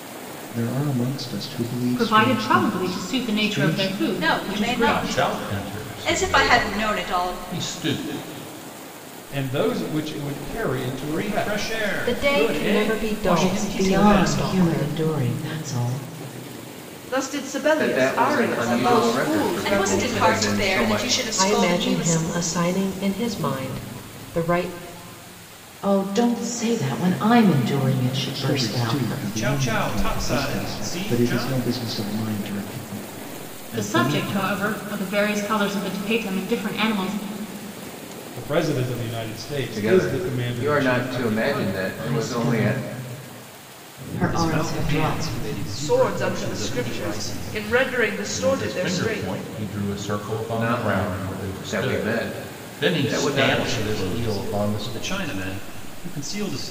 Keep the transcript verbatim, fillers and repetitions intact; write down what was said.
There are amongst us who believe... Provided probably to suit the nature of their food. No, you may not. As if I hadn't known it all. Be stupid. And those which it would carry into effect. Fresh air. The day Good can egg. never be dull. It's beyond human enduring, that's all. Thus did Sibelius, Arius, and those fools. And wasn't it hard to bear that you should have scolded? I imagine him assigning in his mind the right... Oh, don't say that when I'm enduring it, she burst out. Chow chow, topside. See, but it is no business of mine directly. The subject, however, of the various colors of the tapetum in different animals. The President of the United States Together. is the commander. You are not to imagine that it was only at... Her arms have dropped. Swords unto the scriptures, in rendering distorted their strength. He drew a circle upon the ground where they stood. Then he stamped his heel upon the Chinaman, who concealed his